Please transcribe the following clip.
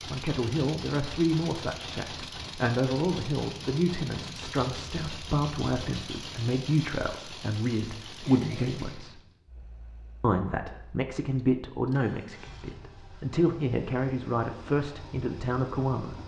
On Kettle Hill there are 3 more such shacks, and over all the hill the new tenants strung stout barbed wire fences and made new trails and reared wooden gateways. Mind that, Mexican bit or no Mexican bit, until here carried his rider first into the town of Coamo,